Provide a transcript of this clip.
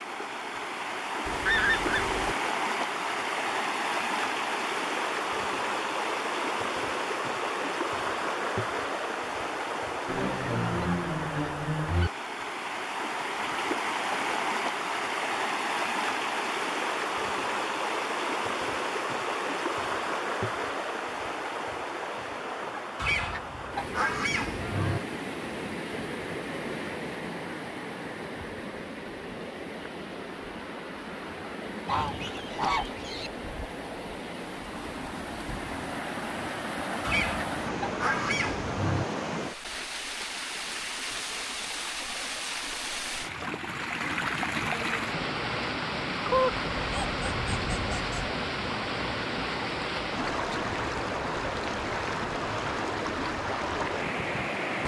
(no speech)